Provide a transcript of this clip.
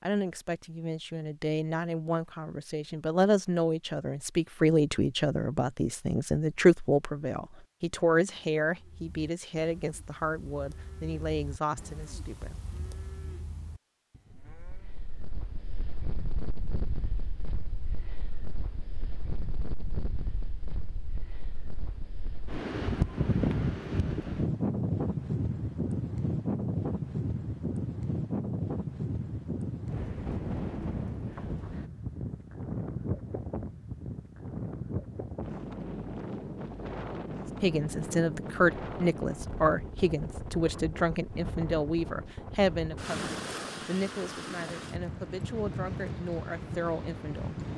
I don't expect to convince you in a day, not in one conversation, but let us know each other and speak freely to each other about these things, and the truth will prevail. He tore his hair, he beat his head against the hardwood, then he lay exhausted and stupid. Higgins instead of the Kurt Nicholas, or Higgins, to which the drunken infidel Weaver had been accustomed. The Nicholas was neither an habitual drunkard nor a thorough infidel.